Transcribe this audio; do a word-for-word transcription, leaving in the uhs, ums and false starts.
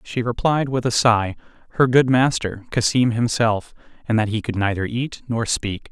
She replied with a sigh, her good master, Cassim himself, and that he could neither eat nor speak.